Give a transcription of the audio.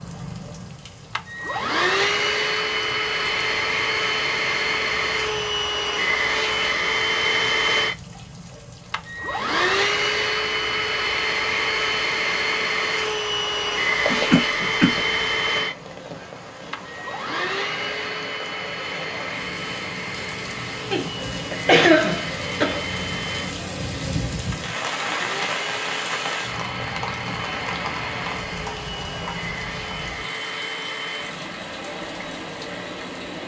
(no speech)